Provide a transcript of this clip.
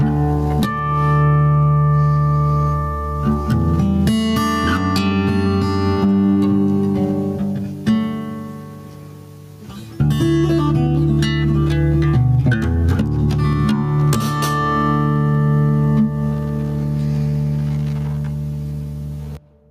(no speech)